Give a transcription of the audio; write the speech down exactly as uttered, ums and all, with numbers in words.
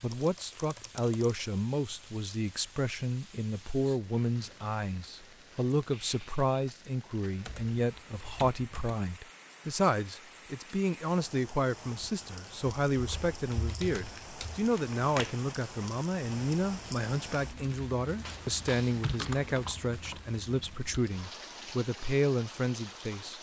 But what struck Alyosha most was the expression in the poor woman's eyes, a look of surprised inquiry and yet of haughty pride. Besides, its being honestly acquired from a sister, so highly respected and revered. Do you know that now I can look after Mamma and Nina, my hunchback angel daughter?" He was standing with his neck outstretched and his lips protruding, with a pale and frenzied face.